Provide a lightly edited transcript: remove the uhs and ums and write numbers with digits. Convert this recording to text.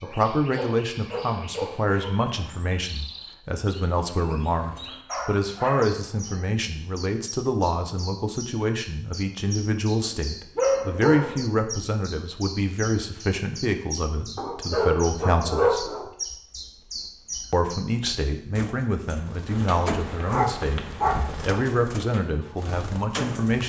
The proper regulation of commerce requires much information, as has been elsewhere remarked, but as far as this information relates to the laws and local situation of each individual state, the very few representatives would be very sufficient vehicles of it to the federal councils. Or from each state may bring with them a due knowledge of their own state. Every representative will have much information